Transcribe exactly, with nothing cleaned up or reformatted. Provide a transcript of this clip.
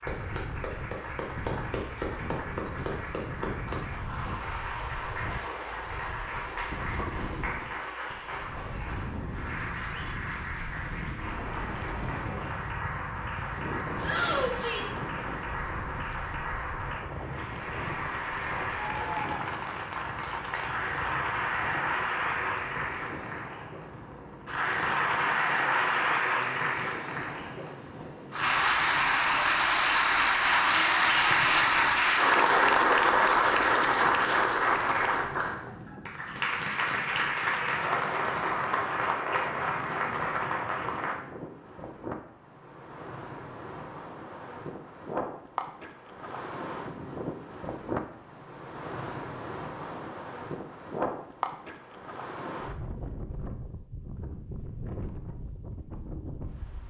(no speech)